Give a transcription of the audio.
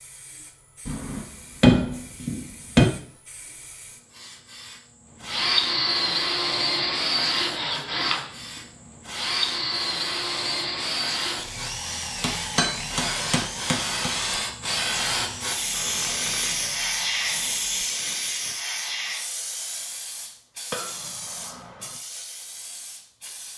(no speech)